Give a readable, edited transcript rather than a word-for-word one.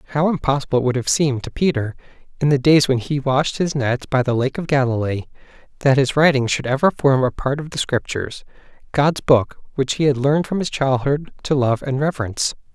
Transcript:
How impossible it would have seemed to Peter, in the days when he washed his nets by the Lake of Galilee, that his writings should ever form a part of the Scriptures, God's book, which he had learned from his childhood to love and reverence.